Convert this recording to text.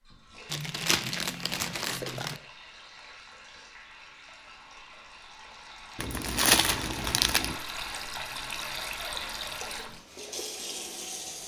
(no speech)